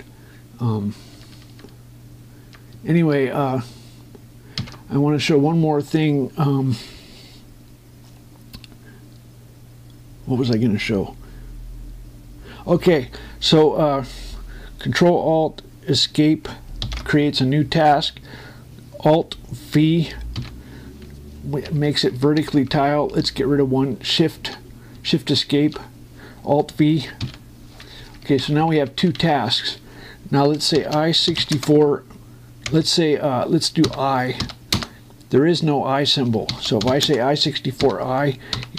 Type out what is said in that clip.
Anyway, I want to show one more thing. What was I going to show? Okay, so Control-Alt-Escape creates a new task. Alt-V makes it vertically tile. Let's get rid of one. Shift-Escape. Alt-V. Okay, so now we have two tasks. Now let's say I-64. Let's do I. There is no I symbol. So if I say I-64I,